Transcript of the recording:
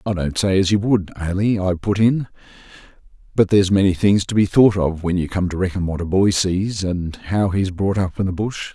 "I don't say as you would, Ailey," I put in. "But there's many things to be thought of when you come to reckon what a boy sees and how he's brought up in the bush."